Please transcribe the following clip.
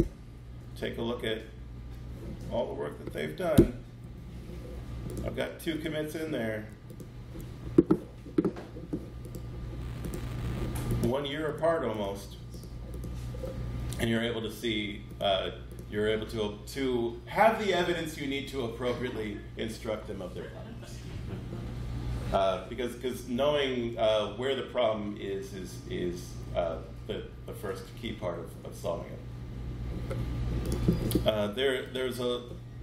take a look at all the work that they've done. I've got 2 commits in there, 1 year apart almost, and you're able to see, you're able to have the evidence you need to appropriately instruct them of their problems. Because knowing where the problem is the first key part of solving it. There's a